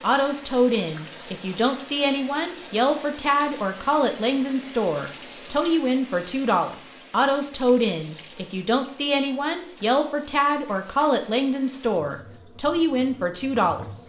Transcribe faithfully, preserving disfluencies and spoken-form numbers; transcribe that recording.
Otto's towed in. If you don't see anyone, yell for Tad or call at Langdon's store. Tow you in for two dollars. Otto's towed in. If you don't see anyone, yell for Tad or call at Langdon's store. Tow you in for two dollars.